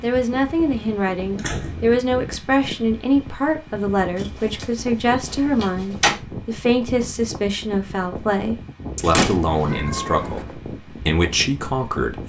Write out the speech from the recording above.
There was nothing in the handwriting, there was no expression in any part of the letter which could suggest to her mind the faintest suspicion of foul play. Left alone in the struggle, in which she conquered